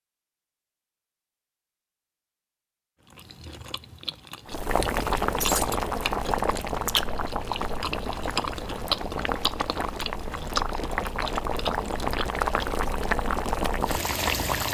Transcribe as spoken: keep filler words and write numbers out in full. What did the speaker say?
(no speech)